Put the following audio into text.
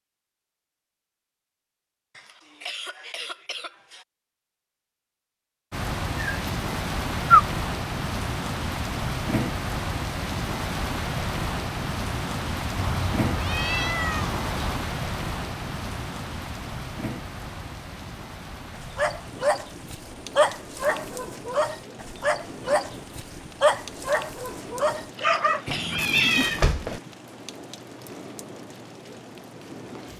(no speech)